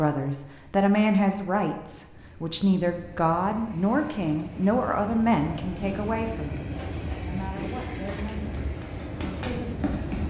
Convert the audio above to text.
brothers, that a man has rights, which neither God, nor king, nor other men can take away from him.